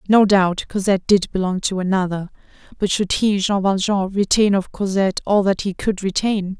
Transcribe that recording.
No doubt Cosette did belong to another, but should he, Jean Valjean, retain of Cosette all that he could retain?